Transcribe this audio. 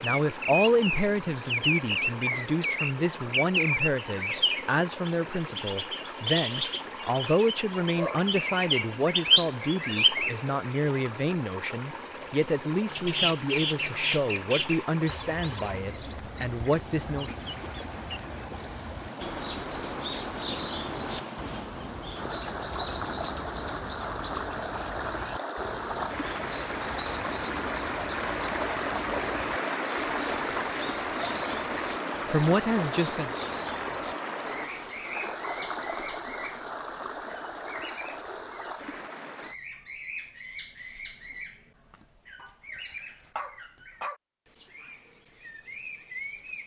Now if all imperatives of duty can be deduced from this one imperative as from their principle, then, although it should remain undecided what is called duty is not merely a vain notion, yet at least we shall be able to show what we understand by it, and what this notion from what has just been